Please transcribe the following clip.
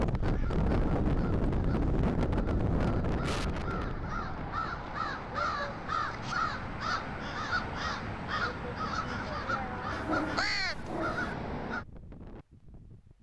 (no speech)